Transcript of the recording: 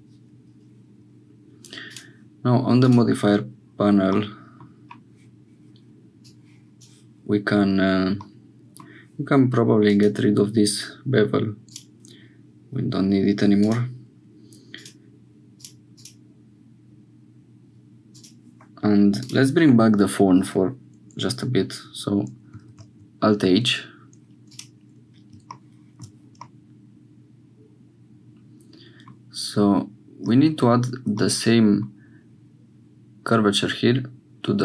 Now on the modifier panel we can probably get rid of this bevel. We don't need it anymore. And let's bring back the phone for just a bit. So Alt-H. So we need to add the same curvature here